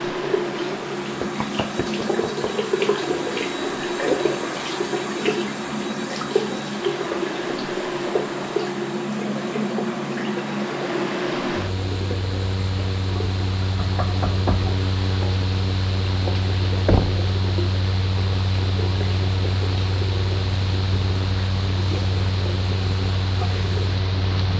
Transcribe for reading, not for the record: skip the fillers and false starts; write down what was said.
(no speech)